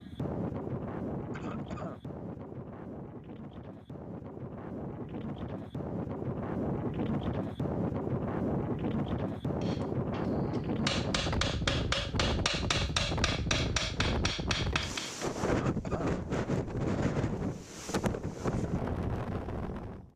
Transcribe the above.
(no speech)